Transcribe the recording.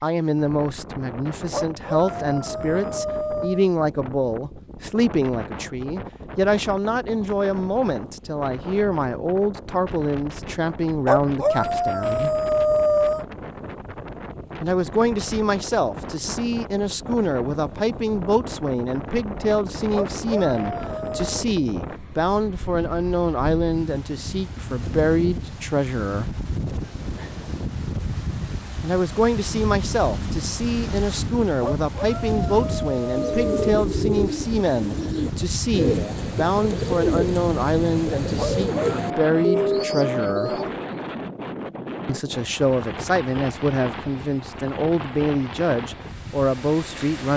I am in the most magnificent health and spirits, eating like a bull, sleeping like a tree, yet I shall not enjoy a moment till I hear my old tarpaulins tramping round the capstan. And I was going to sea myself, to sea in a schooner with a piping boatswain and pig-tailed singing seamen, to sea, bound for an unknown island, and to seek for buried treasure. And I was going to sea myself, to sea in a schooner with a piping boatswain and pig-tailed singing seamen, to sea, bound for an unknown island, and to seek for buried treasure. Such a show of excitement as would have convinced an Old Bailey judge or a Bow Street runner.